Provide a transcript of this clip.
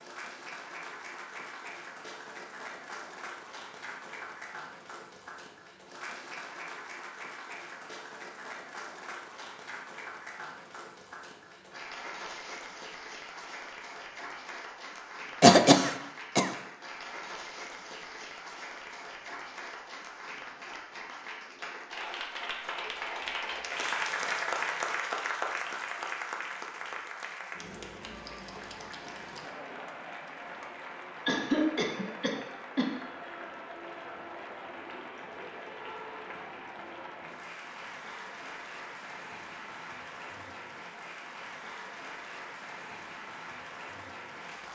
(no speech)